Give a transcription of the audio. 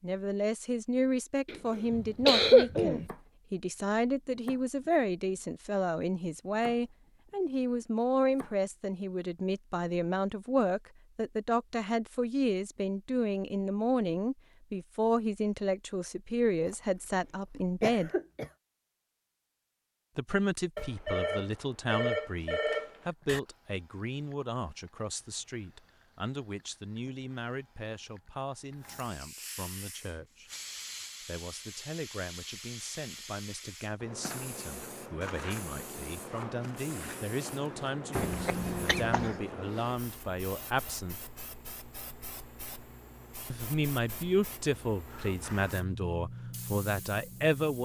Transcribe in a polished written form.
Nevertheless, his new respect for him did not weaken. He decided that he was a very decent fellow in his way, and he was more impressed than he would admit by the amount of work that the doctor had for years been doing in the morning before his intellectual superiors had sat up in bed. The primitive people of the little town of Bree have built a greenwood arch across the street, under which the newly married pair shall pass in triumph from the church. There was the telegram which had been sent by Mr. Gavin Smeaton, whoever he might be, from Dundee. There is no time to lose. Madame will be alarmed by your absence. Give me my beautiful, pleads Madame Dor, for that I ever was